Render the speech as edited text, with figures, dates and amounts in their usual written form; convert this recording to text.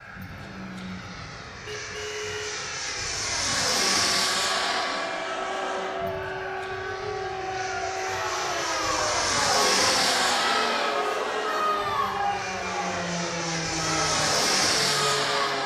(no speech)